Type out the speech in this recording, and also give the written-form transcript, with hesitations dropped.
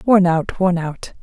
worn out, worn out.